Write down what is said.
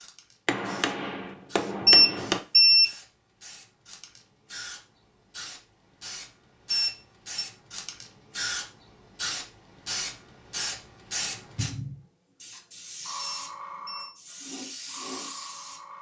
(no speech)